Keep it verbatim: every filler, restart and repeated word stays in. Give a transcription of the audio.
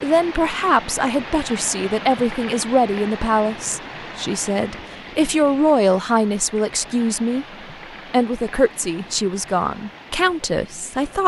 Then perhaps I had better see that everything is ready in the palace, she said, if your royal highness will excuse me. And with a curtsy she was gone. Countess, I thought